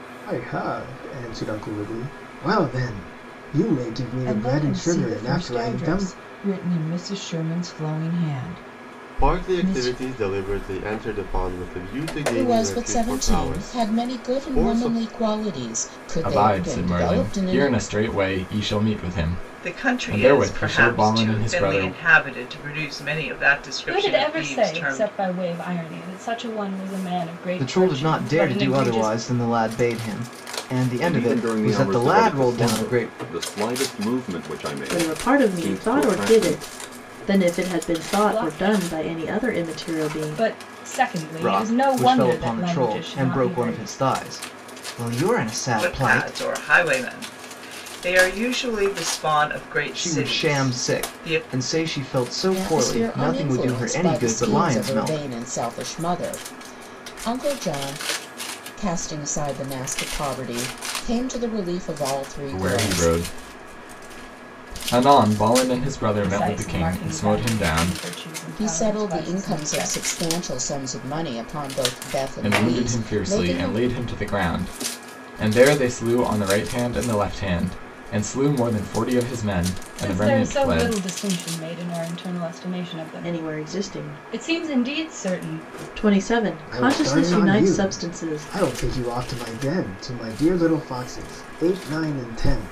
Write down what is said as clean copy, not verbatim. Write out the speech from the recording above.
I have, answered Uncle Wiggily. Well then, you may give me the bread and sugar, and after I eat them... written in Mrs. Sherman's flowing hand. Part of the activities deliberately entered upon with a view to gaining was but 17, had many good and womanly qualities. Abide, said Merlin. Here in a straight way ye shall meet with him. The country is perhaps too thinly inhabited to produce many of that description. Who did ever say, except by way of irony, that such a one was a man of great fortune? The troll did not dare to do otherwise than the lad bade him, and the end of it was that the lad rolled down a great... The slightest movement which I made... Whether a part of me thought or did it, than if it had been thought or done by any other immaterial being. But, secondly, it is no wonder that languages should not be and broke one of his thighs. Well, you're in a sad plight. Or highwaymen. They are usually the spawn of great cities. She was sham sick, and say she felt so poorly, nothing would do her any good but lion's milk. Vain and selfish mother. Uncle John, casting aside the mask of poverty, came to the relief of all three girls. Where he rode. Anon, Balin and his brother met with the king and smote him down. He settled the incomes of substantial sums of money upon both Beth and Louise, wounded him fiercely and laid him to the ground. And there they slew on the right hand and the left hand, and slew more than 40 of his men, and the remnant fled. There is so little distinction made in our internal estimation of them anywhere existing. It seems indeed certain. 27. Consciousness unites substances. I will take you off to my den, to my dear little foxes, 8, 9, and 10.